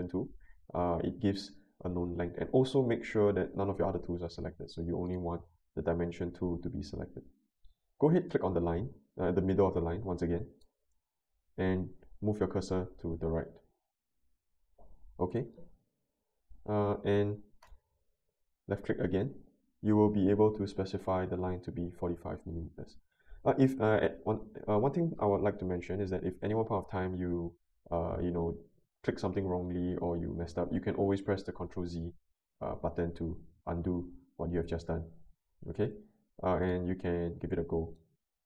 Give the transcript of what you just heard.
tool. It gives a known length, and also make sure that none of your other tools are selected, so you only want the dimension tool to be selected. Go ahead, click on the line, the middle of the line once again, and move your cursor to the right. Okay, and left click again. You will be able to specify the line to be 45 millimeters. One thing I would like to mention is that if any one point of time you click something wrongly or you messed up, you can always press the Ctrl+Z button to undo what you have just done. Okay, and you can give it a go.